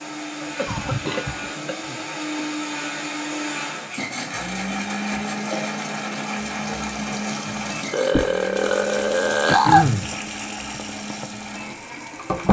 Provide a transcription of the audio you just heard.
(no speech)